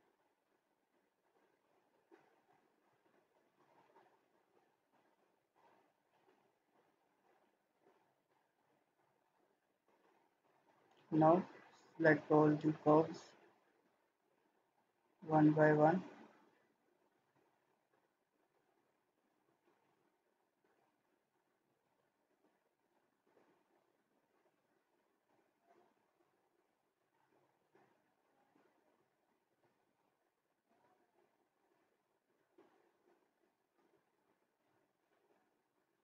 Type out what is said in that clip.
Now select all the curves one by one.